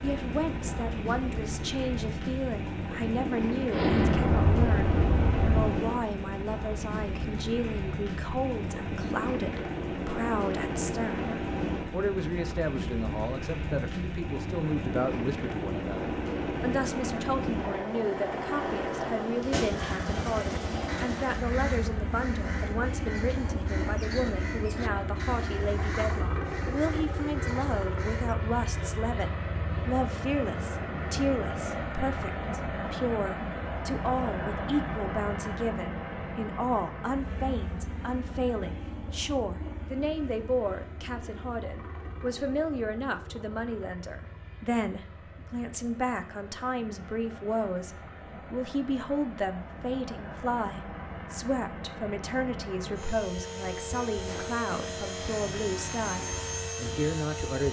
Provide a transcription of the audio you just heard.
Yet whence that wondrous change of feeling I never knew and cannot learn, nor why my lover's eye congealing grew cold and clouded, proud and stern. Order was re-established in the hall, except that a few people still moved about and whispered to one another. And thus Mr. Tulkinghorn knew that the copyist had really been Captain Hawdon, and that the letters in the bundle had once been written to him by the woman who was now the haughty Lady Dedlock. Will he find love without lust's leaven? Love fearless, tearless, perfect, pure, to all with equal bounty given, in all unfeigned, unfailing, sure. The name they bore, Captain Hawdon, was familiar enough to the moneylender. Then, glancing back on time's brief woes, will he behold them fading fly, swept from eternity's repose like sullying cloud from pure blue sky? And dare not to utter